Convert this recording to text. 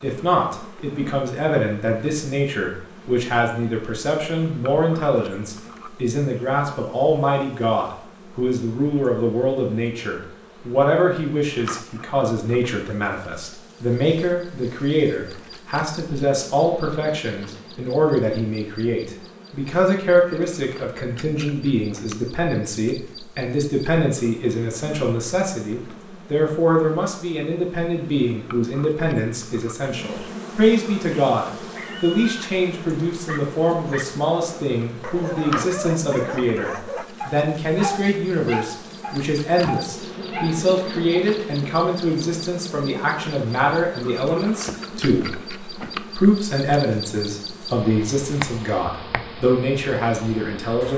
If not, it becomes evident that this nature, which has neither perception nor intelligence, is in the grasp of Almighty God, who is the ruler of the world of nature. Whatever he wishes, he causes nature to manifest. The maker, the creator, has to possess all perfections in order that he may create. Because a characteristic of contingent beings is dependency, and this dependency is an essential necessity, therefore there must be an independent being whose independence is essential. Praise be to God! The least change produced in the form of the smallest thing proves the existence of a creator. Then can this great universe, which is endless, be self-created and come into existence from the action of matter and the elements? 2. Proofs and evidences of the existence of God. Though nature has neither intelligence